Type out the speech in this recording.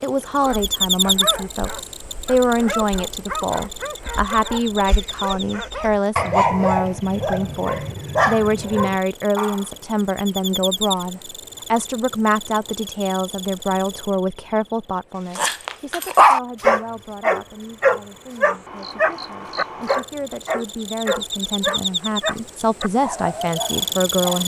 It was holiday time among the sea folks. They were enjoying it to the full. A happy, ragged colony, careless of what the morrows might bring forth. They were to be married early in September and then go abroad. Esterbrook mapped out the details of their bridal tour with careful thoughtfulness. She said that the girl had been well brought up and used to other things in her position, and she feared that she would be very discontented and unhappy. Self-possessed, I fancied, for a girl in